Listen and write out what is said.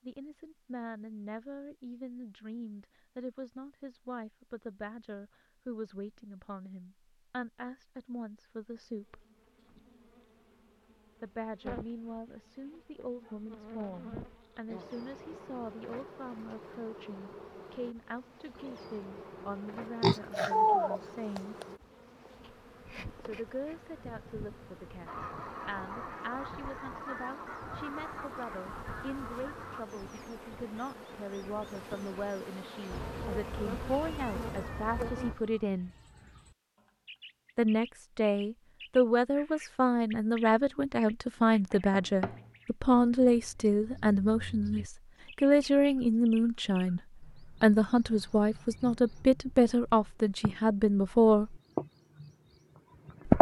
The innocent man never even dreamed that it was not his wife but the badger who was waiting upon him, and asked at once for the soup. The badger meanwhile assumed the old woman's form, and as soon as he saw the old farmer approaching, came out to greet him on the veranda of the little house, saying, So the girl set out to look for the cat, and as she was hunting about, she met her brother in great trouble because he could not carry water from the well in a sheet, as it came pouring out as fast as he put it in. The next day the weather was fine, and the rabbit went out to find the badger. The pond lay still and motionless, glittering in the moonshine, and the hunter's wife was not a bit better off than she had been before.